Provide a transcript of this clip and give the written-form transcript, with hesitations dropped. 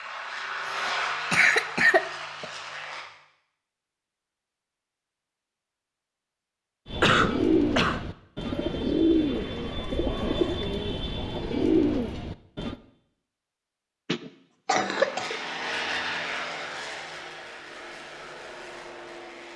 (no speech)